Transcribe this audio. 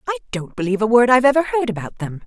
I don't believe a word I've ever heard about them.